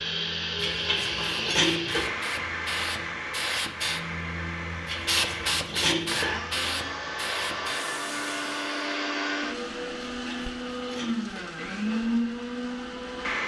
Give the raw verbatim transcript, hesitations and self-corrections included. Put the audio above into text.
(no speech)